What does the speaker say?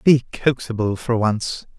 Be coaxable for once.